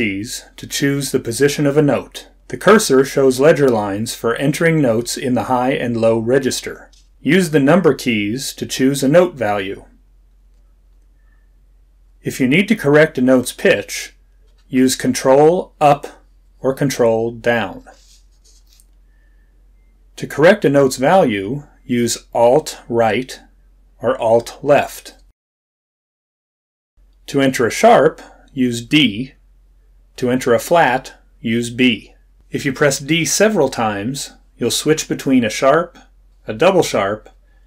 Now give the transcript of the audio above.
keys to choose the position of a note. The cursor shows ledger lines for entering notes in the high and low register. Use the number keys to choose a note value. If you need to correct a note's pitch, use Control up or Control down. To correct a note's value, use Alt right or Alt left. To enter a sharp, use D. To enter a flat, use B. If you press D several times, you'll switch between a sharp, a double sharp,